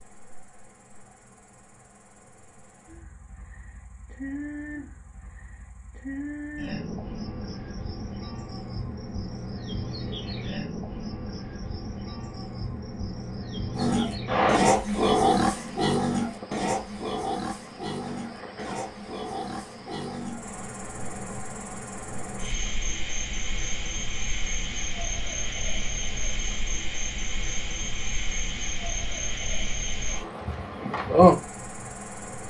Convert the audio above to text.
Oh.